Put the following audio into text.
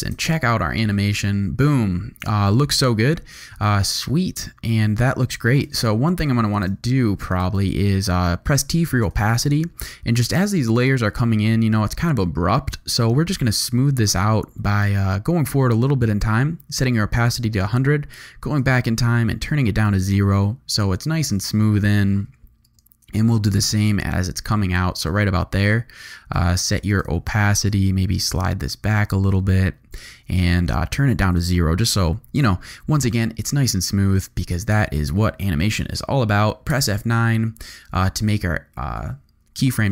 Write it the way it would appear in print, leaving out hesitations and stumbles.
and check out our animation. Boom. Looks so good. Sweet. And that looks great. So one thing I'm going to want to do probably is press T for your opacity. And just as these layers are coming in, you know, it's kind of abrupt. So we're just going to smooth this out by going forward a little bit in time, setting your opacity to 100, going back in time and turning it down to 0. So it's nice and smooth in. And we'll do the same as it's coming out. So right about there, set your opacity, maybe slide this back a little bit and turn it down to 0, just so, you know, once again, it's nice and smooth, because that is what animation is all about. Press F9 to make our keyframe